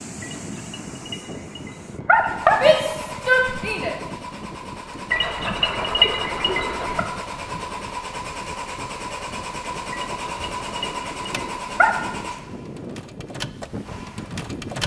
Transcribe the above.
(no speech)